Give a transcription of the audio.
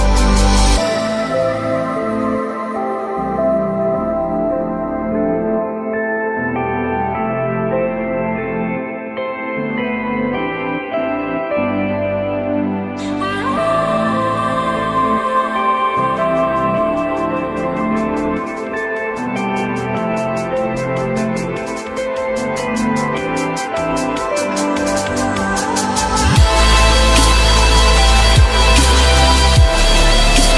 (no speech)